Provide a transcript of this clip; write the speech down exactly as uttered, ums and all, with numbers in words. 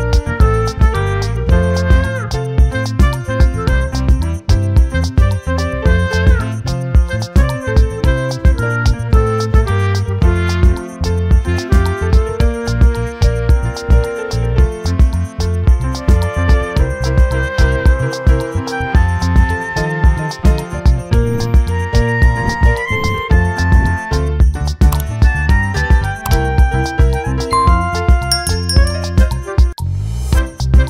(no speech)